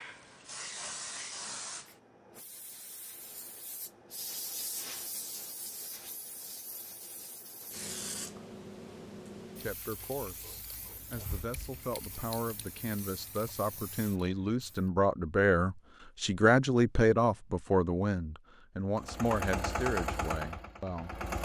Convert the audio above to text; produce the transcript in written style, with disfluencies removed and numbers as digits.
Kept her course. As the vessel felt the power of the canvas thus opportunely loosed and brought to bear, she gradually paid off before the wind, and once more had steerage way. Well,